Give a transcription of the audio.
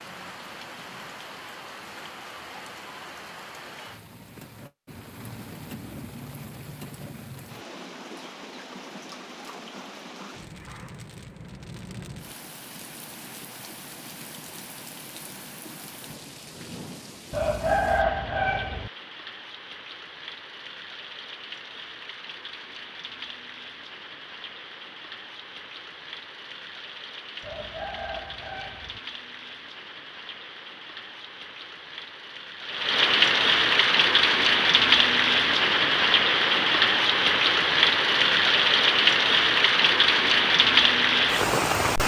(no speech)